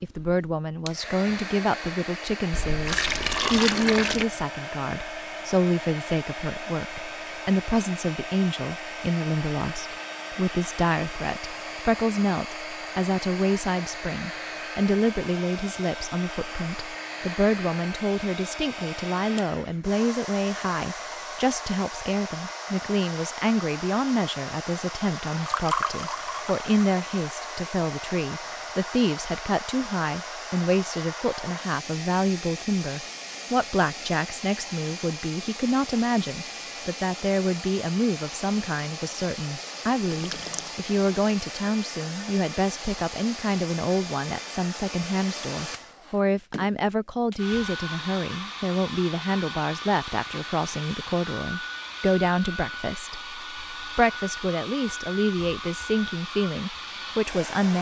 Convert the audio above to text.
If the bird woman was going to give up the little chicken series, he would yield to the second card, solely for the sake of her work, and the presence of the angel in the Limberlost. With this dire threat, Freckles knelt, as at a wayside spring, and deliberately laid his lips on the footprint. The bird woman told her distinctly to lie low and blaze away high, just to help scare them. McLean was angry beyond measure at this attempt on his property, for in their haste to fell the tree, the thieves had cut too high and wasted 1.5 feet of valuable timber. What Black Jack's next move would be he could not imagine, but that there would be a move of some kind was certain. "I believe, if you are going to town soon, you had best pick up any kind of an old one at some second-hand store, for if I'm ever called to use it in a hurry, there won't be the handlebars left after crossing the corduroy. Go down to breakfast." Breakfast would at least alleviate this sinking feeling, which was unmerited.